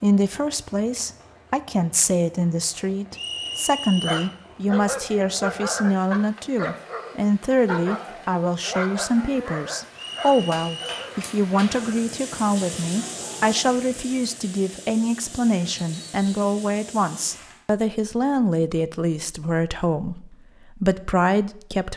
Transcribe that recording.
In the first place, I can't say it in the street. Secondly, you must hear Sophie Signorina too. And thirdly, I will show you some papers. Oh well, if you won't agree to come with me, I shall refuse to give any explanation and go away at once. Whether his landlady at least were at home. But pride kept